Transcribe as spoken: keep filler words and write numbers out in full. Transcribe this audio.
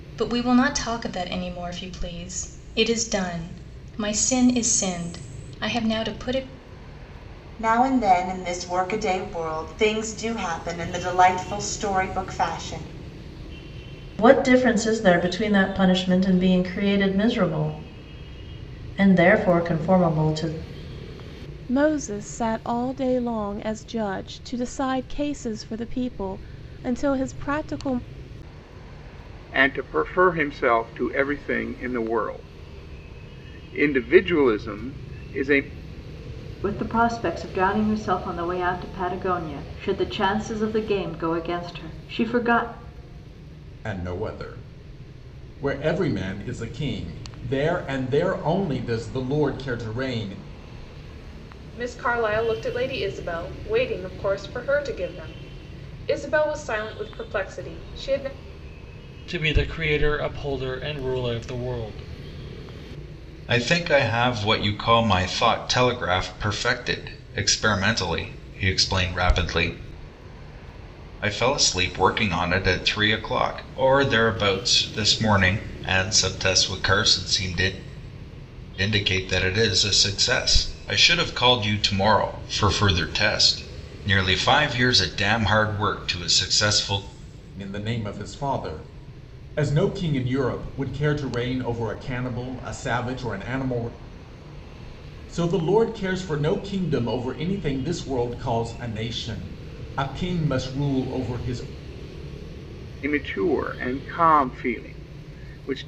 But we will not talk of that any more, if you please. It is done. My sin is sinned. I have now to put it... Now and then in this workaday world, things do happen in the delightful storybook fashion. What difference is there between that punishment and being created miserable, and therefore conformable to... Moses sat all day long as judge to decide cases for the people until his practical... and to prefer himself to everything in the world. Individualism is a... With the prospects of drowning herself on the way out to Patagonia, should the chances of the game go against her, she forgot... And no other. Where every man is a king, there and there only does the Lord care to reign. Miss Carlyle looked at Lady Isabel, waiting, of course, for her to give them. Isabel was silent with perplexity. She had been... to be the creator, upholder, and ruler of the world. I think I have what you call my thought telegraph perfected, experimentally, he explained rapidly. I fell asleep working on it at three o'clock, or thereabouts, this morning, and some tests with Carson seemed to indicate that it is a success. I should have called you tomorrow for further test. Nearly five years of damn hard work to a successful... in the name of his father. As no king in Europe would care to reign over a cannibal, a savage, or an animal. So the Lord cares for no kingdom over anything this world calls a nation. A king must rule over his... immature and calm feeling, which